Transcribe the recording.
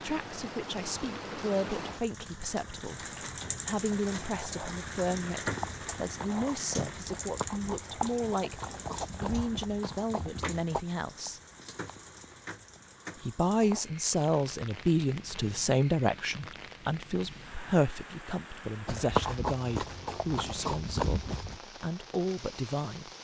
Tracks of which I speak were but faintly perceptible, having been impressed upon the firm yet pleasantly moist surface of what looked more like green Genoese velvet than anything else. He buys and sells in obedience to the same direction, and feels perfectly comfortable in possession of a guide who is responsible and all but divine